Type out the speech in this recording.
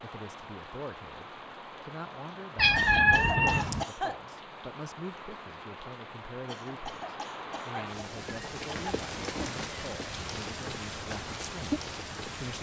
if it is to be authoritative, should not wander about in both directions at once, but must move quickly to a point of comparative repose, remaining until just before the arrival of the next pair, and then turn into rapid swing, finishing